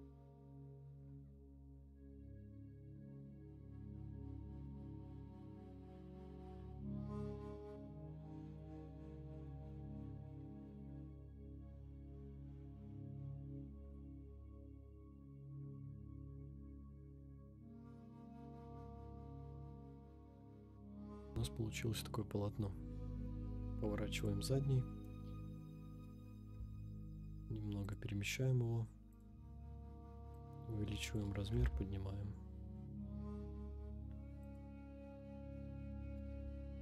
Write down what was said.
У нас получилось такое полотно. Поворачиваем задний. Немного перемещаем его. Увеличиваем размер, поднимаем.